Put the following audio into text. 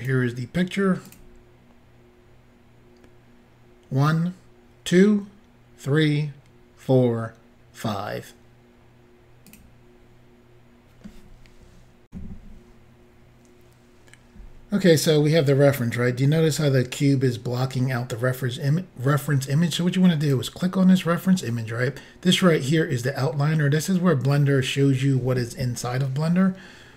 Here is the picture. 1, 2, 3, 4, 5. Okay, so we have the reference, right? Do you notice how the cube is blocking out the reference image? So what you want to do is click on this reference image, right? This right here is the outliner. This is where Blender shows you what is inside of Blender.